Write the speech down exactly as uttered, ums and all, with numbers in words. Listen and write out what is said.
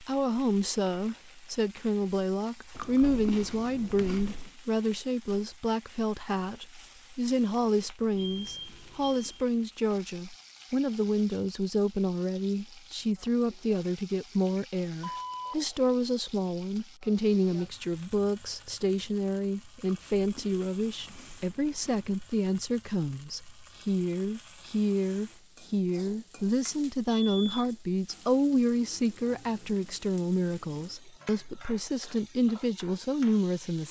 "Our home, sir," said Colonel Blaylock, removing his wide brimmed, rather shapeless, black felt hat, "is in Holly Springs, Holly Springs, Georgia." One of the windows was open already. She threw up the other to get more air. His store was a small one, containing a mixture of books, stationery, and fancy rubbish. Every second the answer comes, "Here, here, here." Listen to thine own heartbeats, O weary seeker after external miracles. But persistent individuals so numerous in the